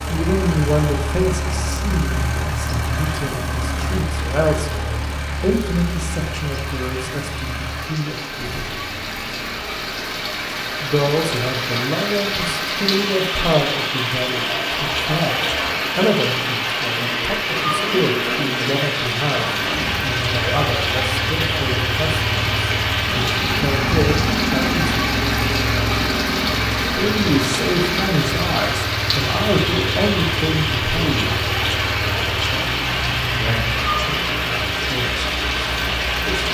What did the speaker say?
You didn't want to face the sea as the beauty of the streets, or else infinite deception of girls as to the kingdom of beauty. Girls who have the largest single part of the body to charge, elevated by the technical skill to get to have, and by others less skillful customers, which became good by please save Fanny's eyes, and I will do anything to pay you.